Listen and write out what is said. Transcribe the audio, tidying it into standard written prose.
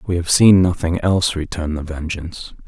We have seen nothing else return the vengeance.